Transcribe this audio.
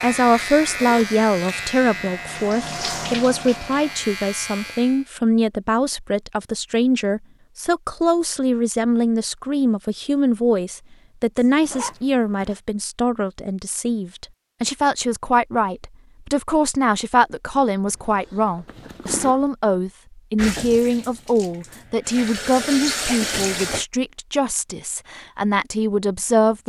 As our first loud yell of terror broke forth, it was replied to by something from near the bowsprit of the stranger, so closely resembling the scream of a human voice that the nicest ear might have been startled and deceived. And she felt she was quite right, but of course now she felt that Colin was quite wrong. A solemn oath, in the hearing of all, that he would govern his people with strict justice, and that he would observe the